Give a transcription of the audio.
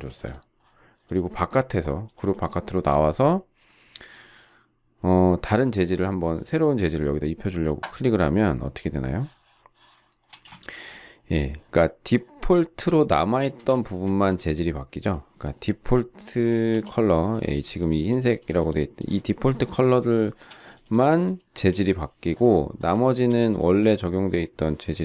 줬어요. 그리고 바깥에서 그룹 바깥으로 나와서 다른 재질을 한번 새로운 재질을 여기다 입혀주려고 클릭을 하면 어떻게 되나요? 예, 그러니까 디폴트로 남아있던 부분만 재질이 바뀌죠. 그러니까 디폴트 컬러, 지금 이 흰색이라고 되어 있던 이 디폴트 컬러들만 재질이 바뀌고 나머지는 원래 적용되어 있던 재질